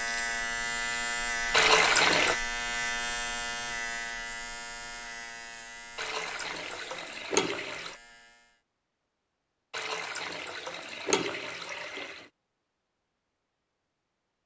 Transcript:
(no speech)